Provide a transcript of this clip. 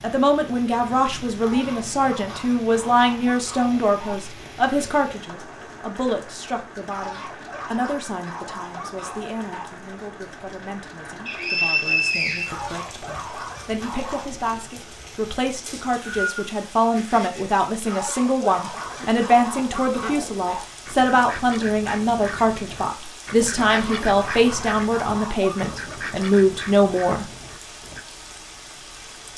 At the moment when Gavroche was relieving a sergeant who was lying near a stone doorpost of his cartridges, a bullet struck the body. Another sign of the times was the anarchy mingled with governmentalism, the barbarous name of the correct term. Then he picked up his basket, replaced the cartridges which had fallen from it without missing a single one, and advancing toward the fusillade, set about plundering another cartridge box. This time he fell face downward on the pavement, and moved no more.